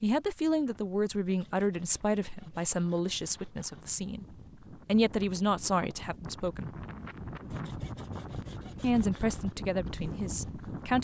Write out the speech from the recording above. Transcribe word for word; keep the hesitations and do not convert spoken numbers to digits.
He had the feeling that the words were being uttered in spite of him by some malicious witness of the scene, and yet that he was not sorry to have them spoken. Hands and pressed them together between his, counting